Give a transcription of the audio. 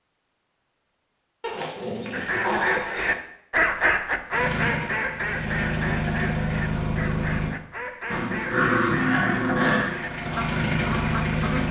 (no speech)